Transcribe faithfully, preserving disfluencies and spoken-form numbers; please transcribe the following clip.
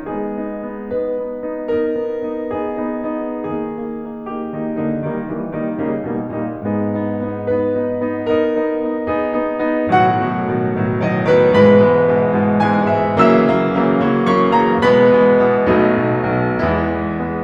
(no speech)